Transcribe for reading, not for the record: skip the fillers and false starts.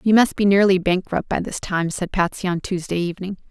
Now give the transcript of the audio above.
"You must be nearly bankrupt by this time," said Patsy on Tuesday evening.